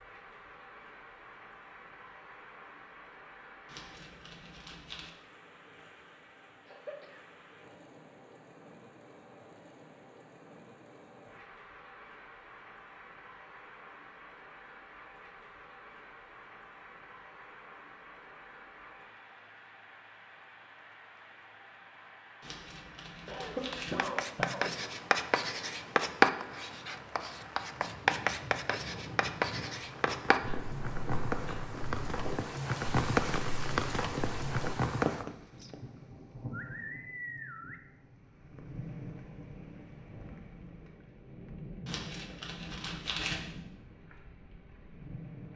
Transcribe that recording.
(no speech)